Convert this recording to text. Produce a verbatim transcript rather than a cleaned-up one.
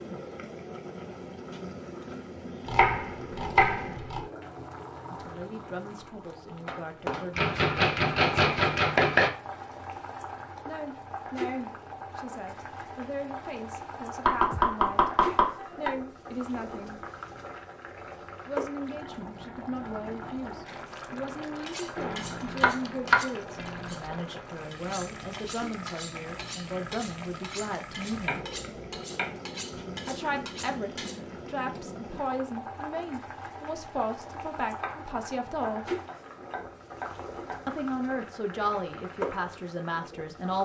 Particularly drum struggles in regard to production and sophistication. No, no, she said, although her face was a ghastly white. No, it is nothing. It was an engagement she could not well refuse. It was an unusual thing, and she was in good spirits. He managed it very well, as the Drummonds are here, and Lord Drummond would be glad to meet him. I tried everything, traps and poison, in vain. I was forced to fall back on pussy after all. Nothing on earth so jolly if your pastors and masters and all